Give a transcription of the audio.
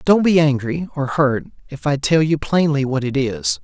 Don't be angry or hurt if I tell you plainly what it is.